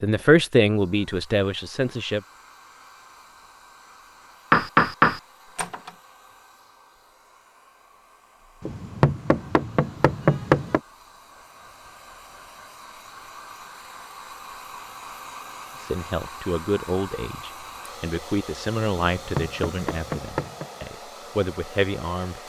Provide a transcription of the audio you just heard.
then the first thing will be to establish a censorship in health to a good old age, and bequeath a similar life to their children after them, whether with heavy-armed